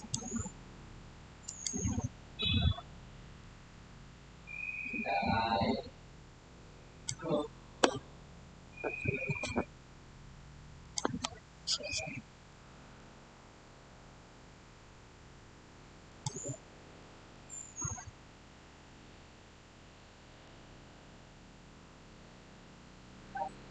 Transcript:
(no speech)